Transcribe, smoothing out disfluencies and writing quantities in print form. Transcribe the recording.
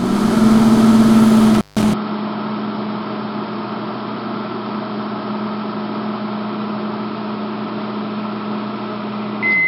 (no speech)